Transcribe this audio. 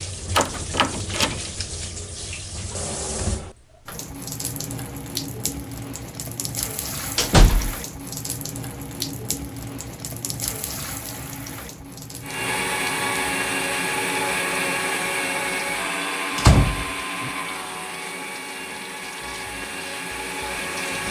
(no speech)